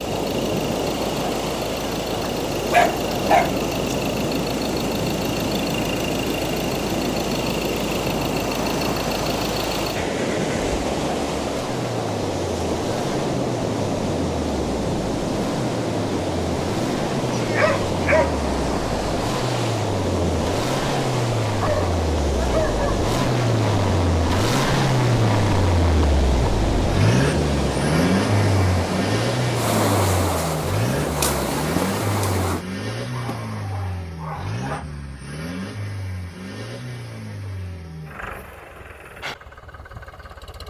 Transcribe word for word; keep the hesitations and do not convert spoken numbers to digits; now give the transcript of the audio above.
(no speech)